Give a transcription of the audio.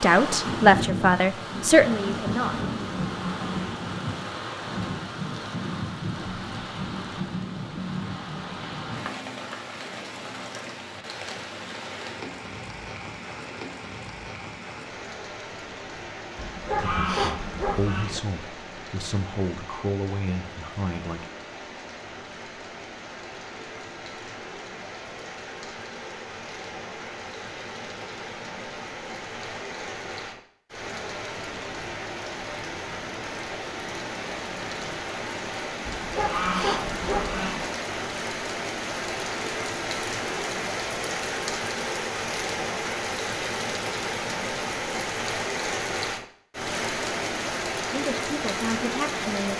Doubt? Laughed her father. Certainly you cannot. All he saw was some hole to crawl away in and hide like... English people found protection in this